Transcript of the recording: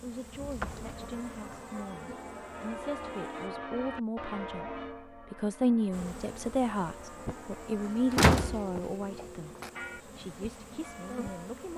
It was a joyous next in-house morning, and the first of it was all the more pungent, because they knew in the depths of their hearts what irremediable sorrow awaited them. She used to kiss me and then look in my